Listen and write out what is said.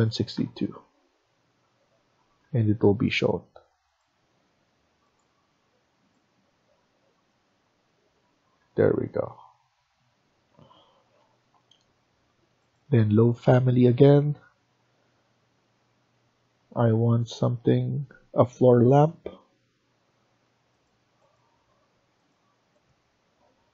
162, and it will be short. There we go. Then low family again. I want something, a floor lamp.